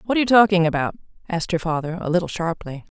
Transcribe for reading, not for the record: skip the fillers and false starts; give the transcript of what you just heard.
"What are you talking about?" asked her father, a little sharply.